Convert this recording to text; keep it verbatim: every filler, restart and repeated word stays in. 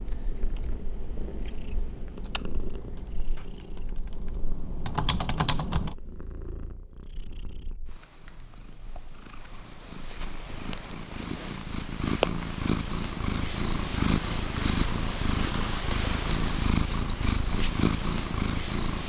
(no speech)